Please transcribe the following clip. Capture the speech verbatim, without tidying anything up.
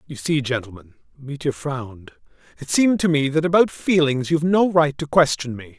You see, gentlemen, Mitya frowned. It seemed to me that about feelings you've no right to question me.